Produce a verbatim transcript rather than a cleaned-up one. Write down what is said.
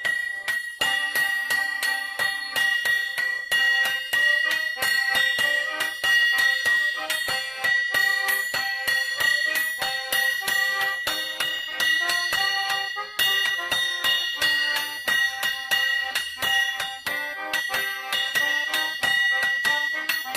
(no speech)